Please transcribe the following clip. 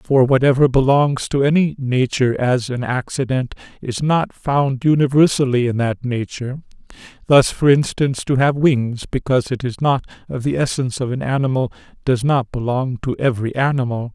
For whatever belongs to any nature as an accident is not found universally in that nature. Thus, for instance, to have wings, because it is not of the essence of an animal, does not belong to every animal.